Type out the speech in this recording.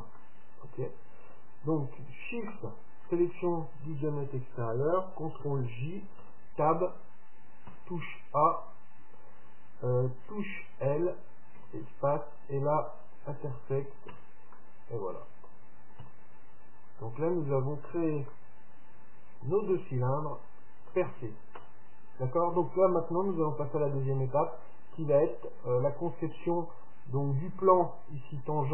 Ok. Donc, Shift, sélection du diamètre extérieur, CTRL J, Tab, touche A, touche L, espace, et là, intersect, et voilà. Donc là, nous avons créé nos deux cylindres percés. D'accord? Donc là, maintenant, nous allons passer à la deuxième étape, qui va être la conception donc, du plan ici tangent